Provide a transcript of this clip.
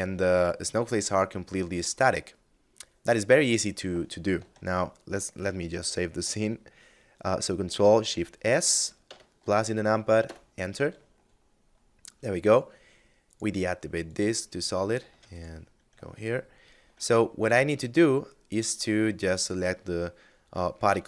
and the snowflakes are completely static. That is very easy to do. Now let me just save the scene. So Control-Shift-S, plus in the numpad, enter. There we go. We deactivate this to solid and go here. So what I need to do is to just select the particle